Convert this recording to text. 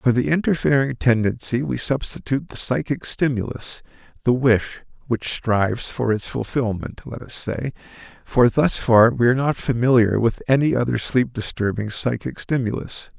For the interfering tendency, we substitute the psychic stimulus, the wish, which strives for its fulfillment, let us say, for thus far we are not familiar with any other sleep-disturbing psychic stimulus.